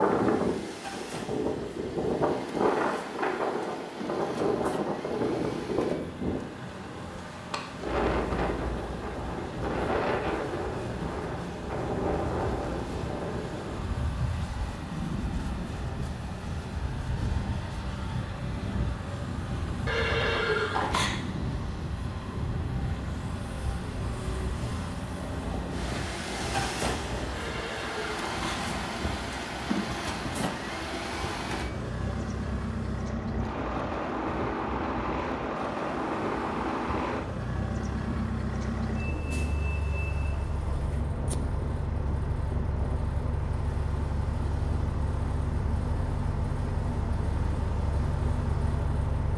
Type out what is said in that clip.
(no speech)